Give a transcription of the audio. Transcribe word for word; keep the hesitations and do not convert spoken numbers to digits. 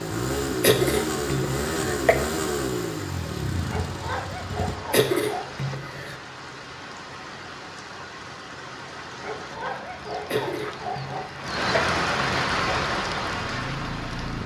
(no speech)